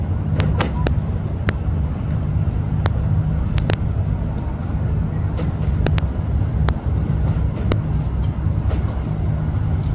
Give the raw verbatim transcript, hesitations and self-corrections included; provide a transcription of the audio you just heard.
(no speech)